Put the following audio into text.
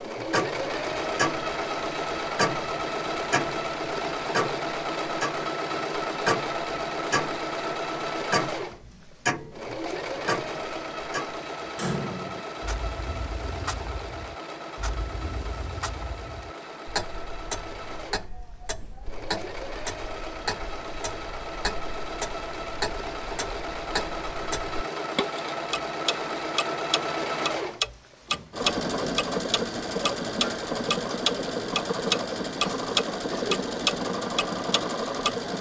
(no speech)